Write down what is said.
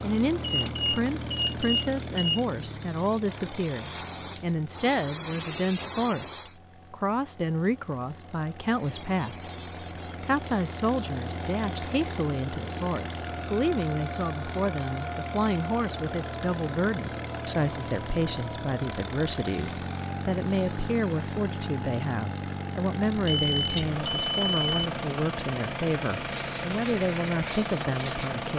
In an instant, prince, princess, and horse had all disappeared, and instead was a dense forest, crossed and recrossed by countless paths. Kotzai's soldiers dashed hastily into the forest, believing they saw before them the flying horse with its double burden. Exercises their patience by these adversities, that it may appear what fortitude they have, and what memory they retain of his former wonderful works in their favor, and whether they will not think of them upon occasion.